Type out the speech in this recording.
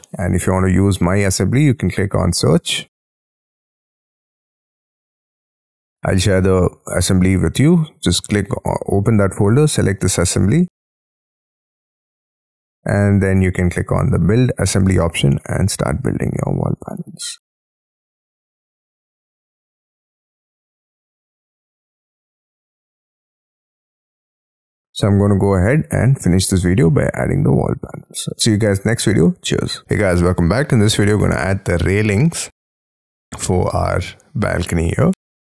And if you want to use MyAssembly, you can click on search. I'll share the assembly with you. Just click, open that folder, select this assembly. And then you can click on the build assembly option and start building your wall panels. So I'm going to go ahead and finish this video by adding the wall panels. See you guys next video. Cheers. Hey guys, welcome back. In this video, we're going to add the railings for our balcony here.